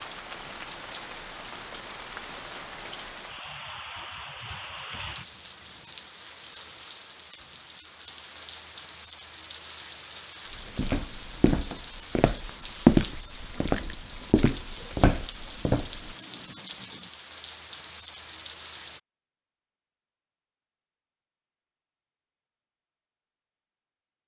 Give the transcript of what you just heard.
(no speech)